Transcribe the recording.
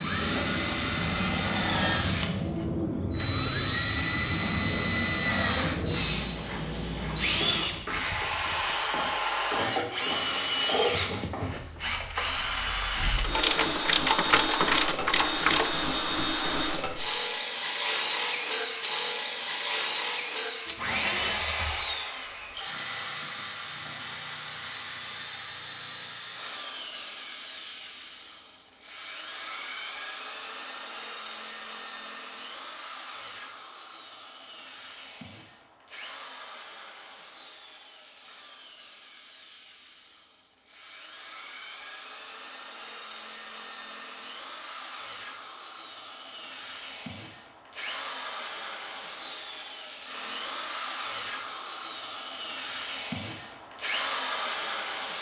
(no speech)